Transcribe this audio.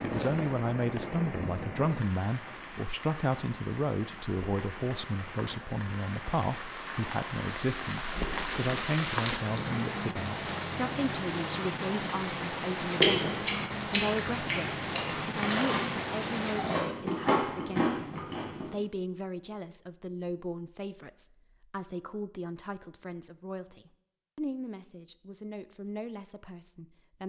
It was only when I made a stumble like a drunken man, or struck out into the road to avoid a horseman close upon me on the path, who had no existence, that I came to myself and looked about. Something told me she was going to ask me to open the gate, and I regretted it, because I knew it set every nobody in the house against him, they being very jealous of the low-born favourites, as they called the untitled friends of royalty. Opening the message was a note from no less a person than